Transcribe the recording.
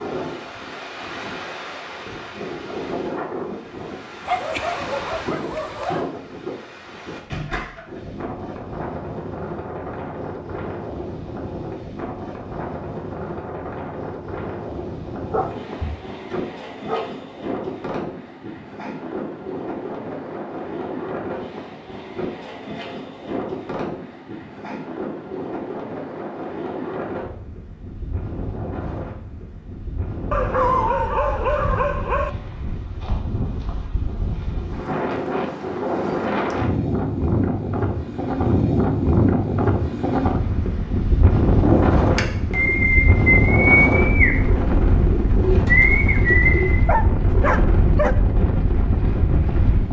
(no speech)